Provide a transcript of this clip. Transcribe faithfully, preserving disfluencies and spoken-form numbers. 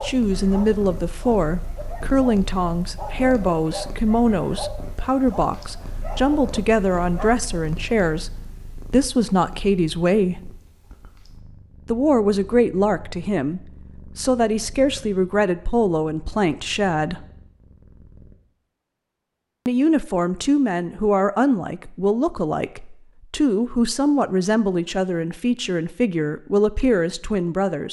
shoes in the middle of the floor, curling tongs, hair bows, kimonos, powder box, jumbled together on dresser and chairs. This was not Katie's way. The war was a great lark to him, so that he scarcely regretted polo and planked shad. In a uniform, two men who are unlike will look alike. Two who somewhat resemble each other in feature and figure will appear as twin brothers.